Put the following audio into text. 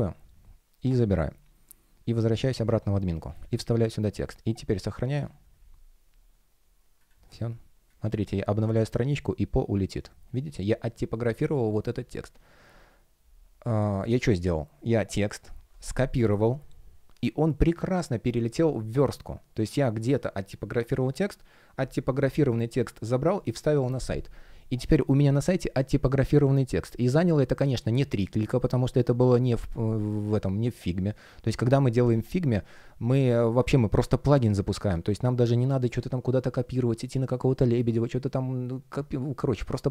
И забираю. И возвращаюсь обратно в админку. И вставляю сюда текст. И теперь сохраняю. Все. Смотрите, я обновляю страничку, и улетит. Видите, я оттипографировал вот этот текст. Я что сделал? Я текст скопировал, и он прекрасно перелетел в верстку. То есть я где-то оттипографировал текст, оттипографированный текст забрал и вставил на сайт. И теперь у меня на сайте оттипографированный текст. И заняло это, конечно, не 3 клика, потому что это было не в фигме. То есть когда мы делаем в фигме, мы просто плагин запускаем. То есть нам даже не надо что-то там куда-то копировать, идти на какого-то Лебедева, что-то там, короче, просто